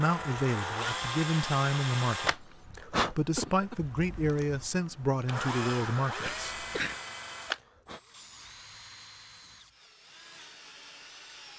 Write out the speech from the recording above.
amount available at the given time in the market. But despite the great area since brought into the world markets,